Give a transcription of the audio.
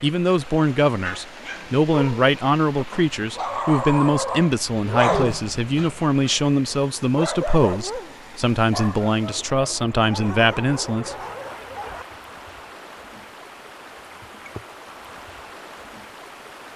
even those born governors, noble and right honorable creatures who have been the most imbecile in high places, have uniformly shown themselves the most opposed, sometimes in blind distrust, sometimes in vapid insolence.